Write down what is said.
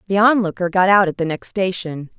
The onlooker got out at the next station.